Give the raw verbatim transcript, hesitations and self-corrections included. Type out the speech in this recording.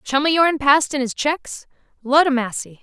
Chama Yoran passed in his checks? Loda Massey.